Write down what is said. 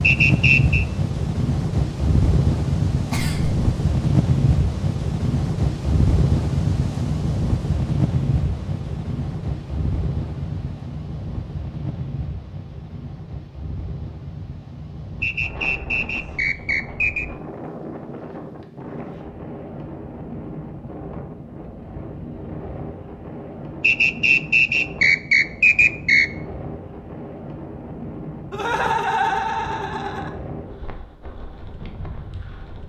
(no speech)